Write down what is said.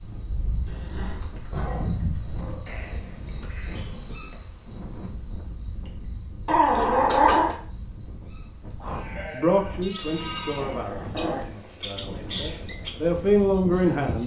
Brock is 20 score of arrows. That's well said. Their Finland in hand.